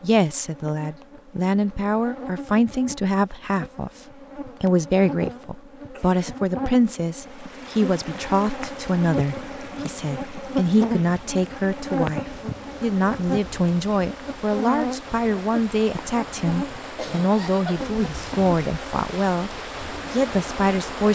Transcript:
"Yes," said the lad, "land and power are fine things to have half of," and was very grateful. But as for the Princess, he was betrothed to another, he said, and he could not take her to wife. He did not live to enjoy it, for a large spider one day attacked him, and although he drew his sword and fought well, yet the spider's voice